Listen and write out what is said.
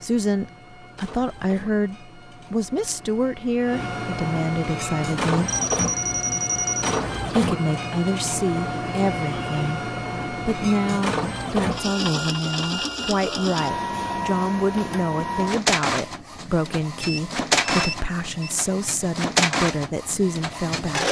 Susan, I thought I heard... Was Miss Stewart here? He demanded excitedly. He could make others see everything. But now, that's all over now. Quite right. John wouldn't know a thing about it, broke in Keith, with a passion so sudden and bitter that Susan fell back